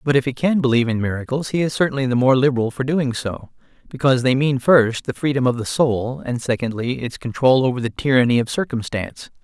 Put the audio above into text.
But if he can believe in miracles, he is certainly the more liberal for doing so, because they mean first the freedom of the soul, and secondly its control over the tyranny of circumstance.